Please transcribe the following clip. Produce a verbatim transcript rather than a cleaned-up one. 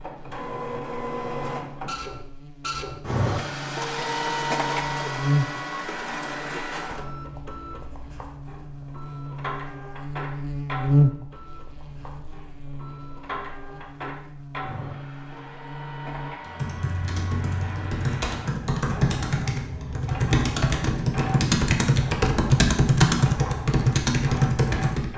(no speech)